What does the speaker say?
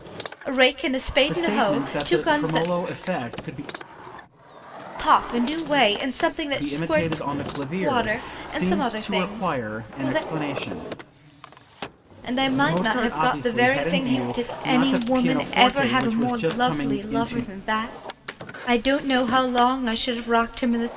A rake and a spade and a hoe, two guns that effect could be pop a new way, and something that squirts on the clavier water, and some other things. Require an explanation. And I might not have got the very thing. Did any woman ever have a more lovely lover than that? I don't know how long I should have rocked him in the